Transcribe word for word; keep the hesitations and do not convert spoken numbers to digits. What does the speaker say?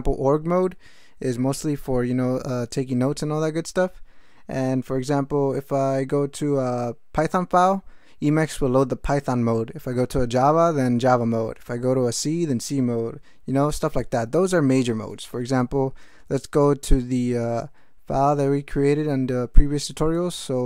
org mode is mostly for, you know, uh, taking notes and all that good stuff. And for example, if I go to a Python file, Emacs will load the Python mode. If I go to a Java, then Java mode. If I go to a C, then C mode. You know, stuff like that. Those are major modes. For example, let's go to the uh, file that we created in the previous tutorials. So